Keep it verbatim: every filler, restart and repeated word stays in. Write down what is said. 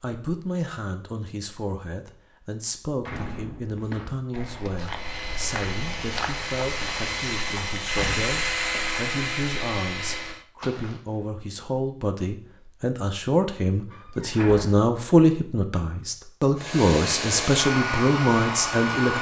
I put my hand on his forehead and spoke to him in a monotonous way, saying that he felt fatigue in his shoulders and in his arms, creeping over his whole body, and assured him that he was now fully hypnotized. Liqueurs, especially bromides and